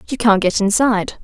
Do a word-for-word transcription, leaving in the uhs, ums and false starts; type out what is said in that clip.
You can't get inside.